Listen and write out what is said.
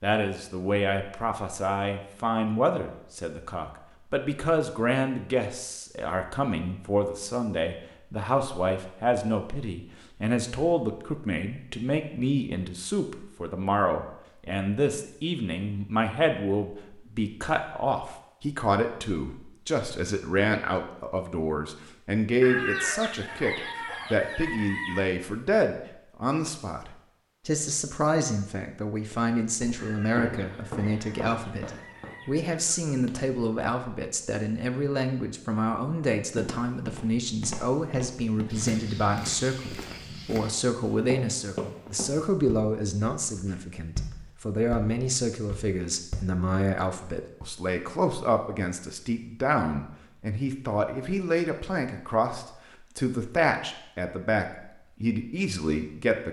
"That is the way I prophesy fine weather," said the cock. "But because grand guests are coming for the Sunday, the housewife has no pity, and has told the cookmaid to make me into soup for the morrow, and this evening my head will be cut off." He caught it too, just as it ran out of doors, and gave it such a kick that Piggy lay for dead on the spot. 'Tis a surprising fact that we find in Central America a phonetic alphabet. We have seen in the table of alphabets that in every language from our own day to the time of the Phoenicians, O has been represented by a circle, or a circle within a circle. The circle below is not significant, for there are many circular figures in the Maya alphabet. Lay close up against a steep down, and he thought if he laid a plank across to the thatch at the back, he'd easily get the